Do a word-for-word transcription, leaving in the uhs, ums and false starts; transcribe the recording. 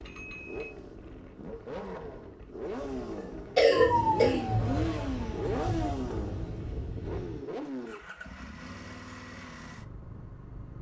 (no speech)